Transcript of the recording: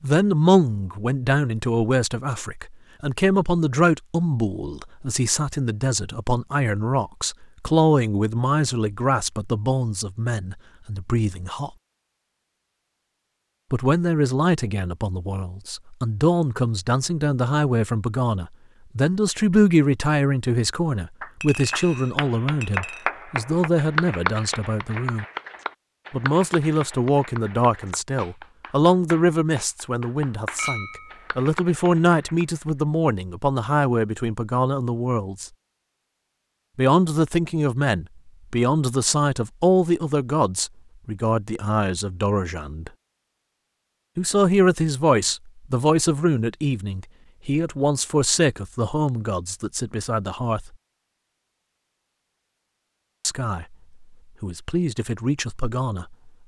Then Mung went down into a waste of Afric, and came upon the drought Umbul as he sat in the desert upon iron rocks, clawing with miserly grasp at the bones of men, and breathing hot. But when there is light again upon the worlds, and dawn comes dancing down the highway from Bogana, then does Tribugi retire into his corner, with his children all around him, as though they had never danced about the room. But mostly he loves to walk in the dark and still, along the river mists when the wind hath sank, a little before night meeteth with the morning upon the highway between Pagana and the worlds. Beyond the thinking of men, beyond the sight of all the other gods, regard the eyes of Dorozhand. Whoso heareth his voice, the voice of Rune at evening, he at once forsaketh the home gods that sit beside the hearth. Sky, who is pleased if it reacheth Pagana,